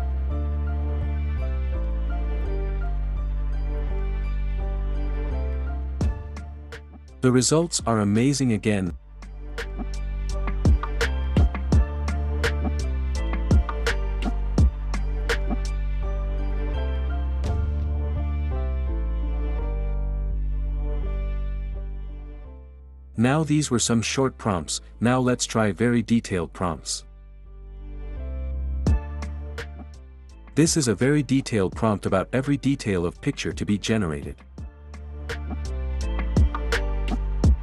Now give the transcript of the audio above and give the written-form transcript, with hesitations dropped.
The results are amazing again. Now these were some short prompts, now let's try very detailed prompts. This is a very detailed prompt about every detail of picture to be generated.